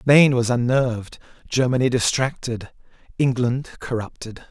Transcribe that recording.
Spain was unnerved, Germany distracted, England corrupted.